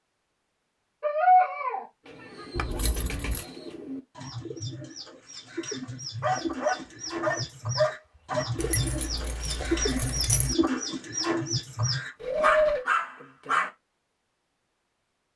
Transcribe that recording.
(no speech)